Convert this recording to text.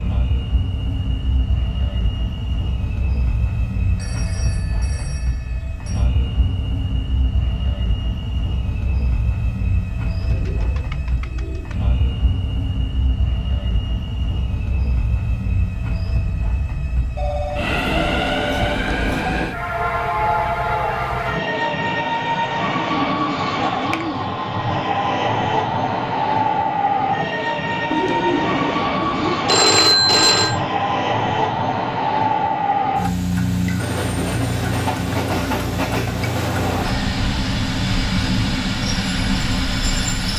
(no speech)